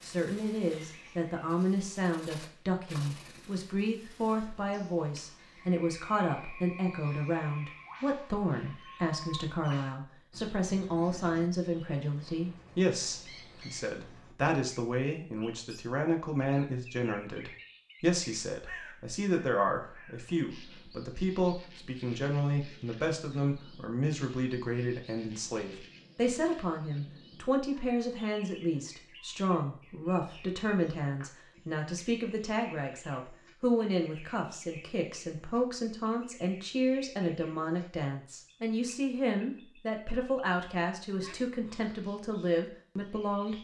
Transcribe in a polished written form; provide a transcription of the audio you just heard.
Certain it is that the ominous sound of ducking was breathed forth by a voice, and it was caught up and echoed around. "What Thorn?" asked Mr. Carlyle, suppressing all signs of incredulity. "Yes," he said, "that is the way in which the tyrannical man is generated." "Yes," he said, "I see that there are a few, but the people, speaking generally, and the best of them, are miserably degraded and enslaved." They set upon him 20 pairs of hands at least, strong, rough, determined hands, not to speak of the Tagrag's help, who went in with cuffs and kicks and pokes and taunts and cheers and a demonic dance. "And you see him, that pitiful outcast who is too contemptible to live, but belonged